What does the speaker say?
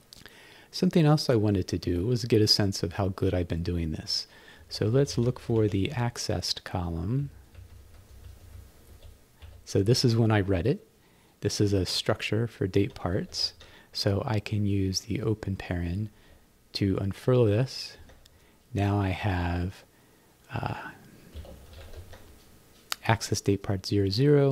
Something else I wanted to do was get a sense of how good I've been doing this. So let's look for the accessed column. So this is when I read it. This is a structure for date parts. So I can use the open paren to unfurl this. Now I have access date part 00.